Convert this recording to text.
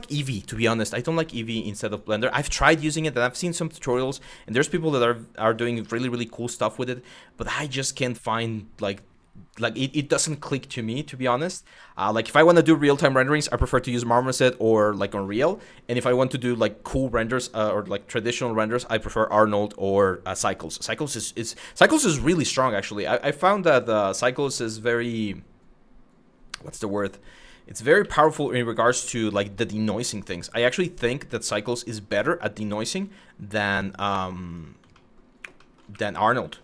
Eevee, to be honest. I don't like Eevee instead of Blender. I've tried using it and I've seen some tutorials and there's people that are doing really cool stuff with it, but I just can't find like it doesn't click to me, to be honest. Like if I want to do real-time renderings, I prefer to use Marmoset or like Unreal, and if I want to do like cool renders or like traditional renders, I prefer Arnold or Cycles. Cycles is really strong, actually. I found that Cycles is very, what's the word? It's very powerful in regards to like the denoising things. I actually think that Cycles is better at denoising than Arnold.